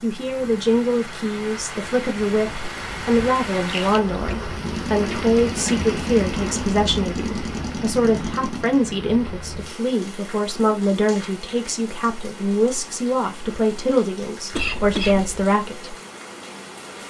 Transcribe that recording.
You hear the jingle of keys, the flick of the whip, and the rattle of the lawnmower, and a cold, secret fear takes possession of you, a sort of half-frenzied impulse to flee before smug modernity takes you captive and whisks you off to play tiddledywinks or to dance the racket.